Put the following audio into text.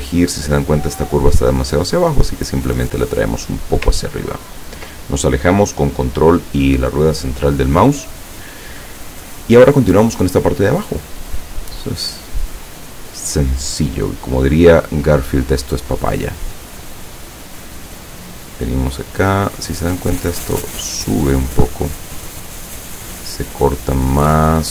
Si se dan cuenta, esta curva está demasiado hacia abajo, así que simplemente la traemos un poco hacia arriba. Nos alejamos con control y la rueda central del mouse. Y ahora continuamos con esta parte de abajo. Eso es sencillo. Como diría Garfield, esto es papaya. Venimos acá. Si se dan cuenta, esto sube un poco. Se corta más